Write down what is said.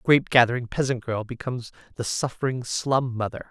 grape-gathering peasant girl becomes the suffering slum mother.